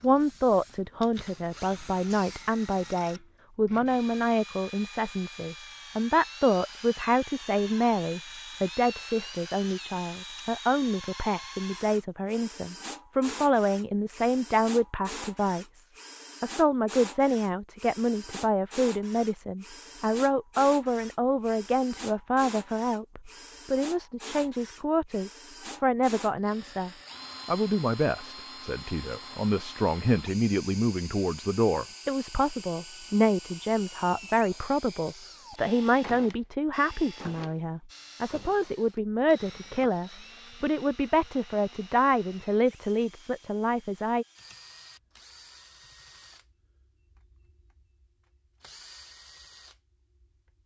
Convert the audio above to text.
One thought had haunted her both by night and by day with monomaniacal incessancy, and that thought was how to save Mary, her dead sister's only child, her own little pet in the days of her innocence, from following in the same downward path to vice. I sold my goods anyhow to get money to buy her food and medicine. I wrote over and over again to her father for help, but he must have changed his quarters, for I never got an answer." "I will do my best," said Tito, on this strong hint immediately moving towards the door. It was possible, nay, to Jem's heart very probable, that he might only be too happy to marry her. I suppose it would be murder to kill her, but it would be better for her to die than to live to lead such a life as I.